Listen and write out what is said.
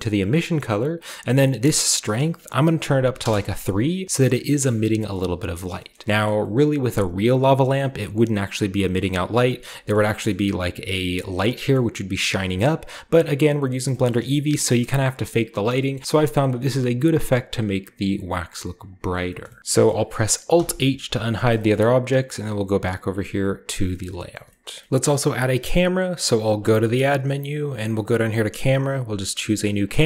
to the emission color, and then this strength, I'm going to turn it up to like a 3 so that it is emitting a little bit of light. Now, really with a real lava lamp, it wouldn't actually be emitting out light. There would actually be like a light here, which would be shining up. But again, we're using Blender Eevee, so you kind of have to fake the lighting. So I found that this is a good effect to make the wax look brighter. So I'll press Alt-H to unhide the other objects, and then we'll go back over here to the layout. Let's also add a camera, so I'll go to the add menu and we'll go down here to camera. We'll just choose a new camera.